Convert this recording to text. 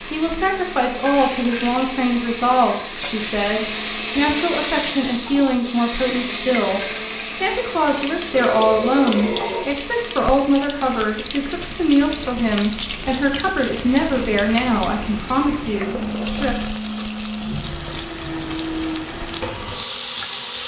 "He will sacrifice all to his long framed resolves," she said, natural affection and feelings more potent still. Santa Claus lived there all alone, except for old Mother Hubbard, who cooks the meals for him, and her cupboard is never bare now, I can promise you.